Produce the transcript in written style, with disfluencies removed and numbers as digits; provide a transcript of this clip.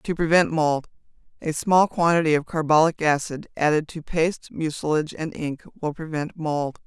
To prevent mold, a small quantity of carbolic acid added to paste, mucilage, and ink will prevent mold.